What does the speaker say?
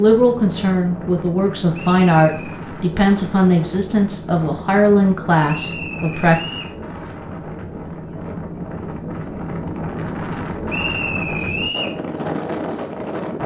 Liberal concern with the works of fine art depends upon the existence of a hireling class of